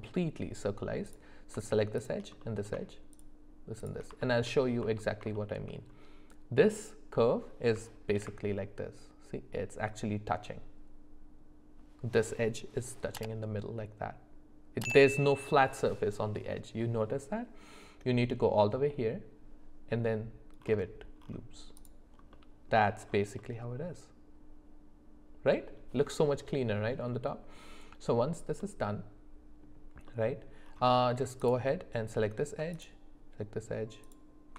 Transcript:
completely circularized. So select this edge and this edge, this and this, and I'll show you exactly what I mean. This curve is basically like this. See, it's actually touching. This edge is touching in the middle like that. There's no flat surface on the edge. You notice that? You need to go all the way here and then give it loops. That's basically how it is, right? Looks so much cleaner, right, on the top. So once this is done, right, just go ahead and select this edge,